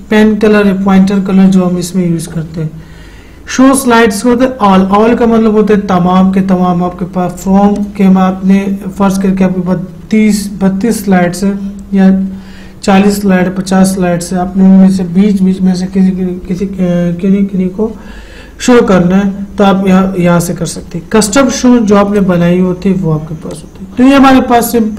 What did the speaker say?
Pen colour है, pointer colour जो हम इसमें यूज करते हैं। शो स्लाइड्स होते ऑल, ऑल का मतलब होता है तमाम के तमाम। आपके पास फॉर्म के आपने फर्ज करके आपके पास 32 स्लाइड्स है या 40 स्लाइड 50 स्लाइड्स है, आपने उनमें से बीच में से किसी को शो करना है तो आप यहाँ से कर सकते हैं। कस्टम शो जो आपने बनाई होती है वो आपके पास होती है। तो ये हमारे पास सिंपल